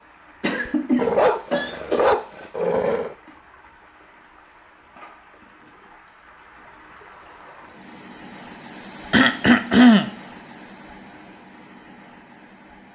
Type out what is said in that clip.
(no speech)